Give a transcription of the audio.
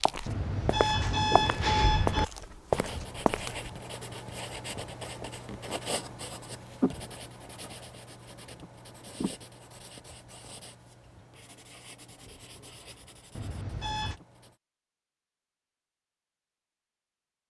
(no speech)